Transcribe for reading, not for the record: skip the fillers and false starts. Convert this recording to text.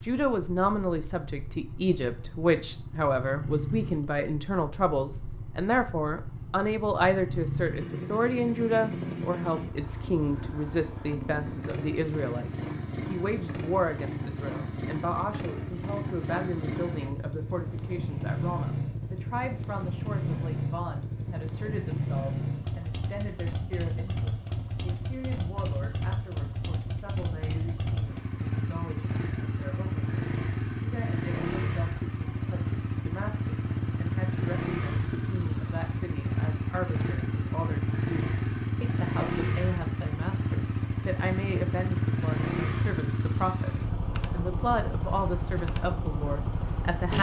Judah was nominally subject to Egypt, which, however, was weakened by internal troubles, and therefore unable either to assert its authority in Judah or help its king to resist the advances of the Israelites. He waged war against Israel, and Baasha was compelled to abandon the building of the fortifications at Ramah. The tribes around the shores of Lake Van had asserted themselves and extended their sphere of influence. The Assyrian warlord afterwards forced several Nairi kings to acknowledge their overthrow. Judah and they only left to Damascus and had to recognize the king of that city as arbiter of all their disputes. Take the house of Ahab thy master, that I may avenge the blood of my servants the prophets, and the blood of all the servants of the Lord, at the